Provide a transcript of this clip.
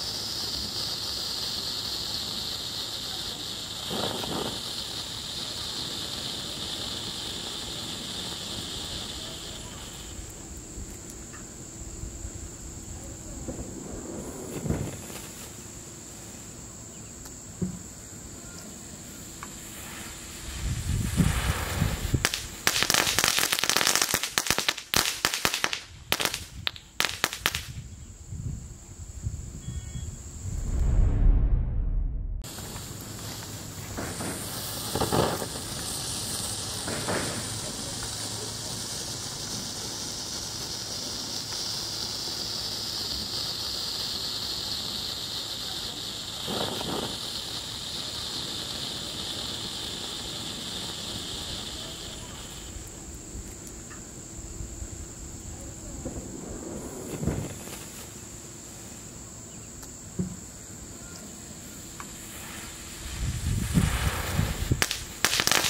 (no speech)